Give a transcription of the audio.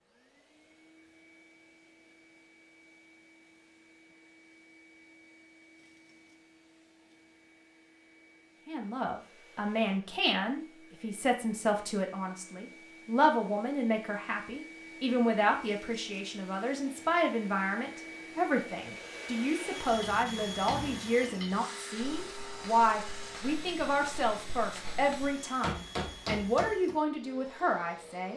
And love. A man can, if he sets himself to it honestly, love a woman and make her happy, even without the appreciation of others, in spite of environment, everything. Do you suppose I've lived all these years and not seen? Why, we think of ourselves first every time. And what are you going to do with her, I say?